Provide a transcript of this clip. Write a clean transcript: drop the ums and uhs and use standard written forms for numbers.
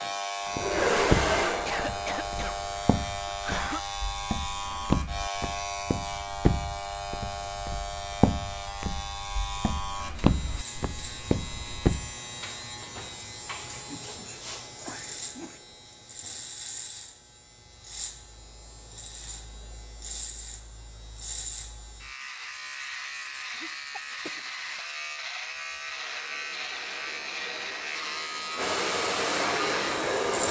(no speech)